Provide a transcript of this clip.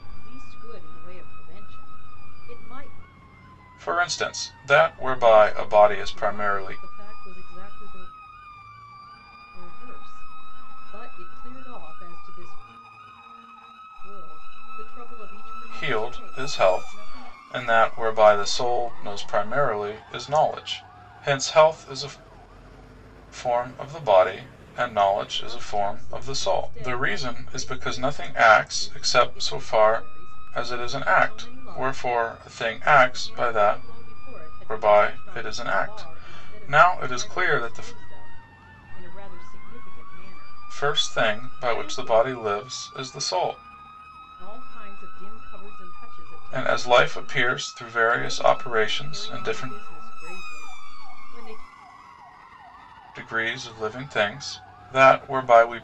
least good in the way of prevention. It might... For instance, that whereby a body is primarily... The fact was exactly the reverse, but it cleared off as to this world the trouble of each... Healed is health, and that whereby the soul knows primarily is knowledge. Hence health is a form of the body, and knowledge is a form of the soul. The reason is because nothing acts except so far as it is an act, wherefore a thing acts by that whereby it is an act. Now it is clear that the first thing by which the body lives is the soul. And as life appears through various operations and different degrees of living things, that whereby we